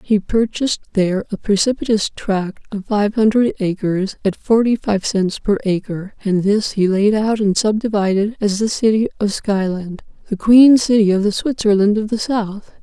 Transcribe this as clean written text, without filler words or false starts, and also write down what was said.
He purchased there a precipitous tract of 500 acres at 45 cents per acre, and this he laid out and subdivided as the city of Skyland, the Queen City of the Switzerland of the South.